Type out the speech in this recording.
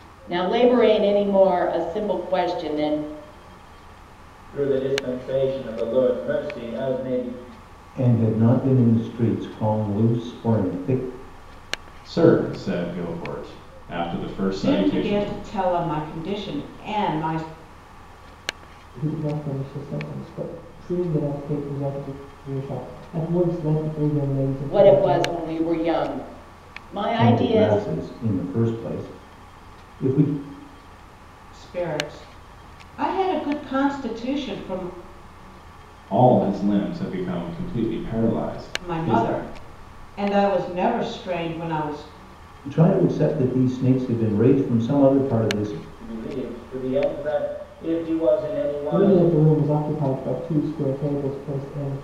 Now, labor ain't any more a simple question than through the dispensation of the Lord's mercy as may be. And had not been in the streets crawling loose or in thick. Sir, said Gilport, after the first salutation. I didn't begin to tell of my condition and my... He did not finish the sentence, but seeing that I take presented to your shop, at once led the three young ladies... What it was when we were young. My idea is... in the first place, if we... Spirits. I had a good constitution from... All his limbs had become completely paralyzed. My mother. And I was never strained when I was... Try to accept that these snakes have been raised from some other part of this... To the end that if he was in any one... The room was occupied by 2 square tables placed in